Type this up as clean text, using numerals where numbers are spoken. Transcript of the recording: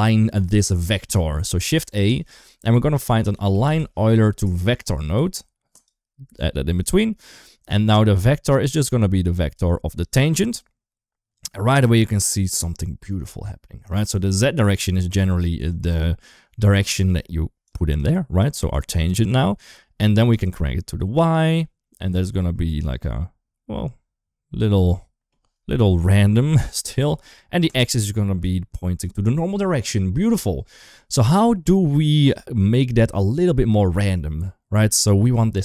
align this vector. So Shift A, and we're going to find an align Euler to vector node. Add that in between. And now the vector is just going to be the vector of the tangent. And right away you can see something beautiful happening, right? So the Z direction is generally the direction that you put in there, right? So our tangent now. And then we can connect it to the Y. And there's going to be like a, well, little random still, and the X is going to be pointing to the normal direction. Beautiful. So how do we make that a little bit more random, right? So we want this